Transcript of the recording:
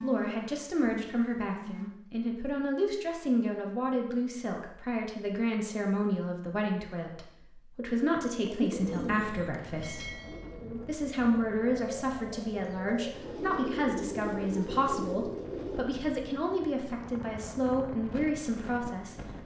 Laura had just emerged from her bathroom and had put on a loose dressing gown of wadded blue silk prior to the grand ceremonial of the wedding toilet, which was not to take place until after breakfast. This is how murderers are suffered to be at large, not because discovery is impossible, but because it can only be effected by a slow and wearisome process